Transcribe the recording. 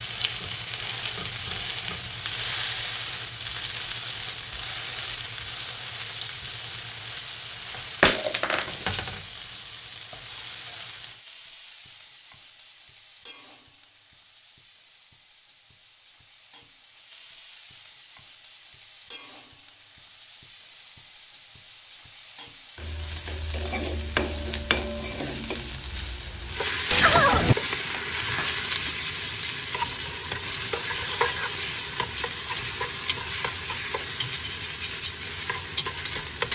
(no speech)